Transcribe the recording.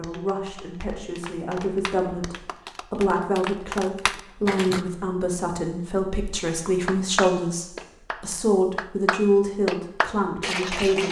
rushed impetuously out of his doublet. A black velvet cloak, lined with amber satin, fell picturesquely from his shoulders. A sword with a jewelled hilt clamped on the table.